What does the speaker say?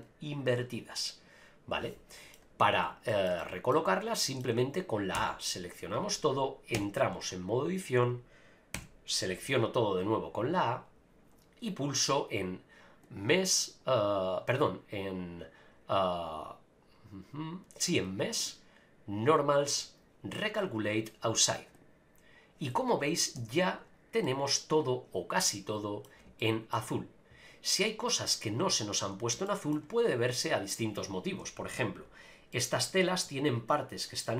invertidas, ¿vale? Para recolocarlas simplemente con la A seleccionamos todo, entramos en modo edición, selecciono todo de nuevo con la A y pulso en Mesh, en Mesh, Normals, Recalculate Outside. Y como veis ya tenemos todo o casi todo en azul. Si hay cosas que no se nos han puesto en azul puede deberse a distintos motivos. Por ejemplo, estas telas tienen partes que están